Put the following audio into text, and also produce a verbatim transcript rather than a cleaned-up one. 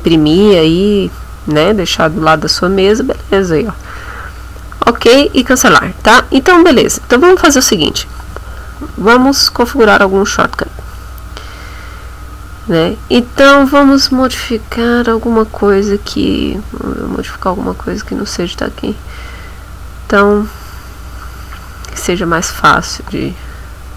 imprimir aí, né, deixar do lado da sua mesa, beleza aí, ó. Ok, e cancelar, tá? Então, beleza. Então, vamos fazer o seguinte. Vamos configurar algum shortcut, né? Então, vamos modificar alguma coisa aqui. Vamos modificar alguma coisa que não seja tá aqui. Então, que seja mais fácil de